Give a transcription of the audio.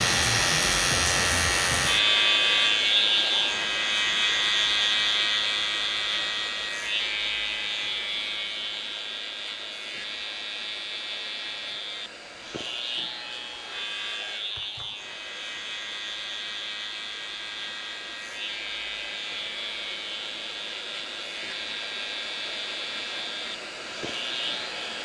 (no speech)